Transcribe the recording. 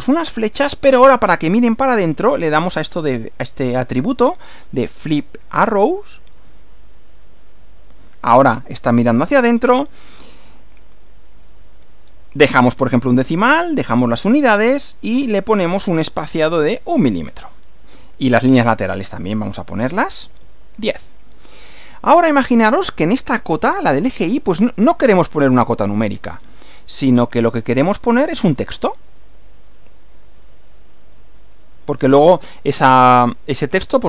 unas flechas, pero ahora para que miren para adentro le damos a este atributo de flip arrows. Ahora está mirando hacia adentro. Dejamos, por ejemplo, un decimal, dejamos las unidades y le ponemos un espaciado de 1 milímetro. Y las líneas laterales también vamos a ponerlas 10. Ahora imaginaros que en esta cota, la del eje Y, pues no queremos poner una cota numérica, sino que lo que queremos poner es un texto. Porque luego ese texto pues